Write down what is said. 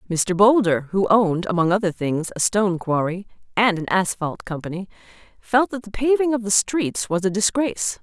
Mr. Boulder, who owned, among other things, a stone quarry and an asphalt company, felt that the paving of the streets was a disgrace.